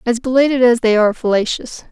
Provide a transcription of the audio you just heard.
as belated as they are fallacious.